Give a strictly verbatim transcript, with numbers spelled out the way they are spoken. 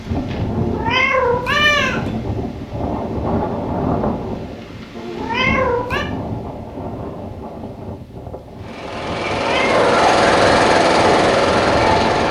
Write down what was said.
(no speech)